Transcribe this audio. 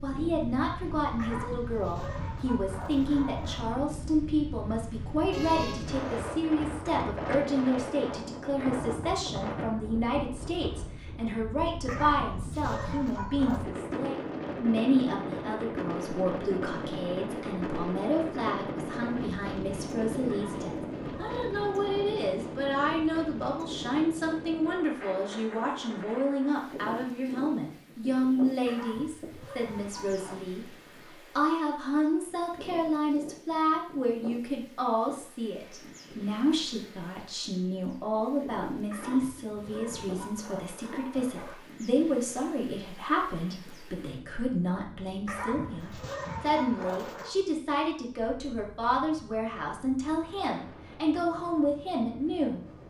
While he had not forgotten his little girl, he was thinking that Charleston people must be quite ready to take the serious step of urging their state to declare her secession from the United States and her right to buy and sell human beings as slaves. Many of the other girls wore blue cockades, and a palmetto flag was hung behind Miss Rosalie's desk. I don't know what it is, but I know the bubbles shine something wonderful as you watch them boiling up out of your helmet. Young ladies, said Miss Rosalie, I have hung South Carolina's flag where you can all see it. Now she thought she knew all about Missy Sylvia's reasons for the secret visit. They were sorry it had happened, but they could not blame Sylvia. Suddenly, she decided to go to her father's warehouse and tell him, and go home with him at noon.